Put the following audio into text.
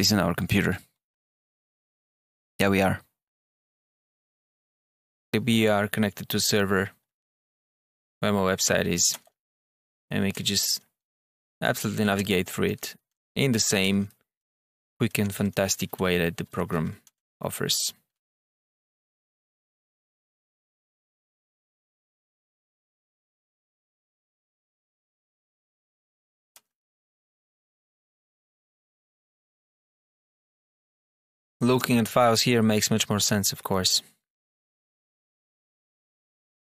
isn't our computer. Yeah, we are. We are connected to a server where my website is, and we could just absolutely navigate through it in the same quick and fantastic way that the program offers. Looking at files here makes much more sense, of course.